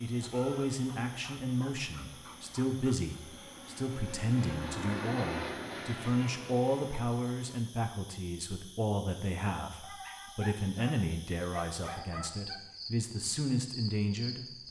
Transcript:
It is always in action and motion, still busy, still pretending to do all, to furnish all the powers and faculties with all that they have. But if an enemy dare rise up against it, it is the soonest endangered,